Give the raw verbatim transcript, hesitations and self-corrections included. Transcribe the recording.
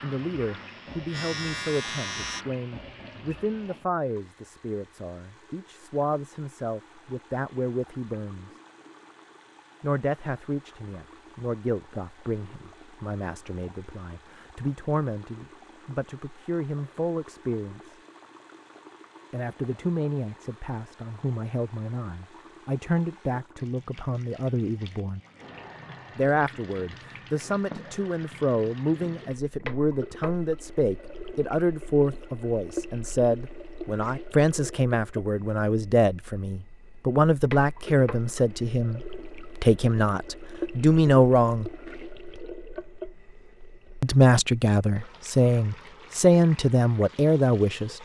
And the leader, who beheld me so attent, exclaimed, "Within the fires the spirits are, each swathes himself with that wherewith he burns. Nor death hath reached him yet, nor guilt doth bring him," my master made reply, "to be tormented, but to procure him full experience." And after the two maniacs had passed on whom I held mine eye, I turned it back to look upon the other evil-born. Thereafterward, the summit to and fro, moving as if it were the tongue that spake, it uttered forth a voice, and said, "When I..." Francis came afterward when I was dead for me, but one of the black cherubim said to him, "Take him not, do me no wrong." And master gather, saying, "Say unto them whate'er thou wishest,